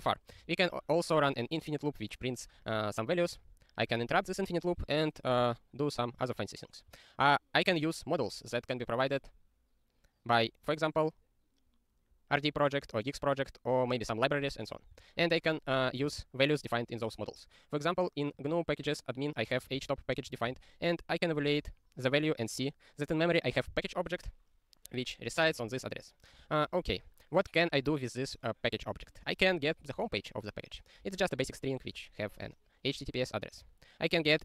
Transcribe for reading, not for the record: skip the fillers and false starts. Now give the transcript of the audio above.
far. We can also run an infinite loop which prints some values. I can interrupt this infinite loop and do some other fancy things. I can use models that can be provided by, for example, RD project or Geeks project or maybe some libraries and so on. And I can use values defined in those models. For example, in GNU packages admin, I have htop package defined, and I can evaluate the value and see that in memory I have package object which resides on this address. Okay, what can I do with this package object? I can get the home page of the package. It's just a basic string which have an HTTPS address. I can get